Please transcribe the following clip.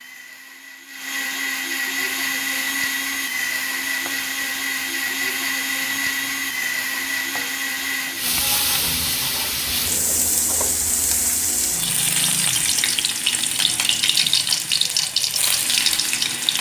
(no speech)